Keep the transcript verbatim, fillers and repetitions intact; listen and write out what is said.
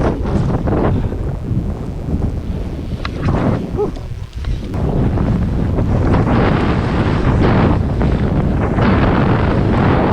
(no speech)